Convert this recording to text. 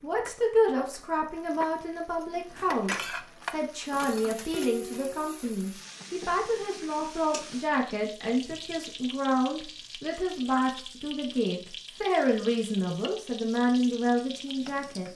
"What's the good of scrapping about in a public house?" said Charlie, appealing to the company. He patted his knocked-off jacket and took his ground with his back to the gate. "Fair and reasonable," said the man in the velveteen jacket.